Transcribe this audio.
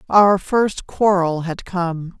Our first quarrel had come.